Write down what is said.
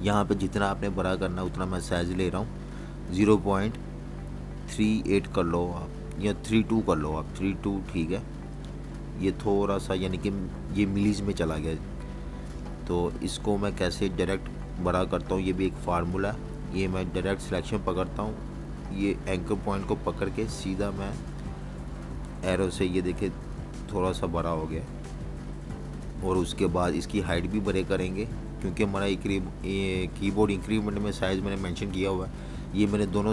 यहाँ पे जितना आपने बड़ा करना उतना मैं साइज़ ले रहा हूँ, 0.38 कर लो आप, या 3.2 कर लो आप, 3.2 ठीक है। ये थोड़ा सा यानी कि ये मिलीज में चला गया, तो इसको मैं कैसे डायरेक्ट बड़ा करता हूँ, ये भी एक फार्मूला है। ये मैं डायरेक्ट सिलेक्शन पकड़ता हूँ, ये एंकर पॉइंट को पकड़ के सीधा मैं एरो से, ये देखिए थोड़ा सा बड़ा हो गया। और उसके बाद इसकी हाइट भी बड़े करेंगे, क्योंकि हमारा कीबोर्ड इंक्रीमेंट में साइज़ मैंने मेंशन किया हुआ है। ये मैंने दोनों